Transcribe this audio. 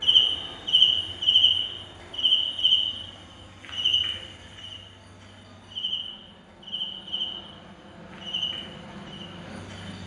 (no speech)